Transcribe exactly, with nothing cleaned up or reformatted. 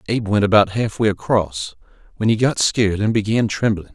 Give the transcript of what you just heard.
Abe went about halfway across, when he got scared and began trembling.